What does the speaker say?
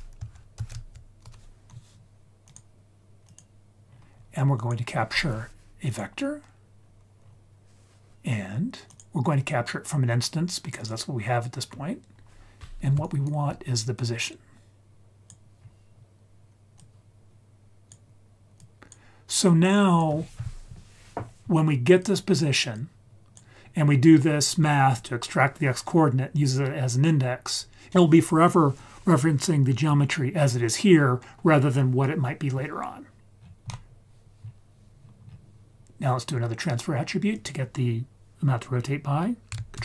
And we're going to capture a vector. And we're going to capture it from an instance because that's what we have at this point. And what we want is the position. So now, when we get this position, and we do this math to extract the x-coordinate and use it as an index, it'll be forever referencing the geometry as it is here, rather than what it might be later on. Now let's do another transfer attribute to get the amount to rotate by.